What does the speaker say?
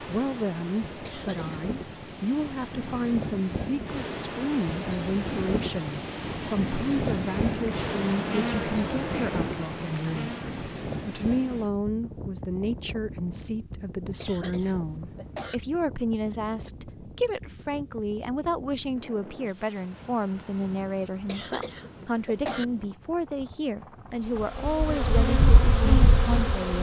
Well then, said I, you will have to find some secret spring of inspiration, some point of vantage from which you can get your outlook and your insight. For to me alone was the nature and seat of the disorder known. If your opinion is asked, give it frankly and without wishing to appear better informed than the narrator himself, contradicting before they hear, and who are always ready to sustain the contrary